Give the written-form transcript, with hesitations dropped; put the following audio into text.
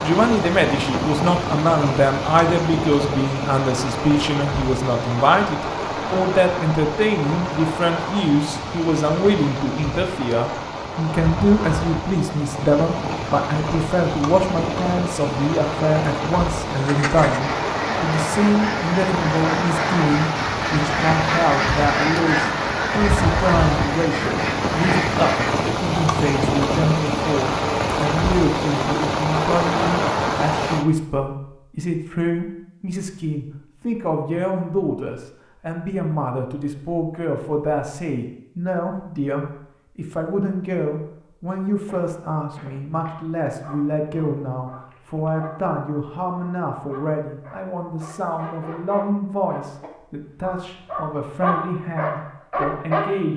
Giovanni de' Medici was not among them either because being under suspicion he was not invited, or that entertaining different views he was unwilling to interfere. You can do as you please, Miss Devon, but I prefer to wash my hands of the affair at once and retire to the same inevitable misdoing which can help that Lord's ill-supreme ratio lift up the open face with gentle fall and look into it inquiringly as she whispered, "Is it true? Mrs. King, think of your own daughters, and be a mother to this poor girl for their sake. No, dear, if I wouldn't go when you first asked me, much less will I go now, for I have done you harm enough already. I want the sound of a loving voice, the touch of a friendly hand, that engage